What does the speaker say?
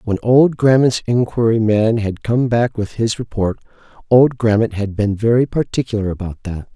When old Grammant's inquiry man had come back with his report, old Grammant had been very particular about that.